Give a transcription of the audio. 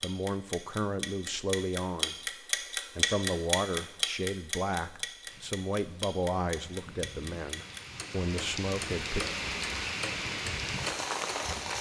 The mournful current moves slowly on, and from the water, shaded black, some white bubble eyes looked at the men. When the smoke had